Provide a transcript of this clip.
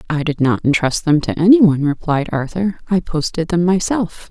"I did not entrust them to anyone," replied Arthur. "I posted them myself."